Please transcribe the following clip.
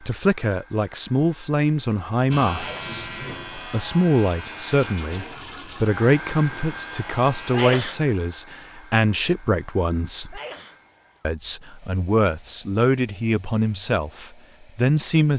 to flicker like small flames on high masts. A small light, certainly, but a great comfort to cast-away sailors and shipwrecked ones. And worths loaded he upon himself, then seemeth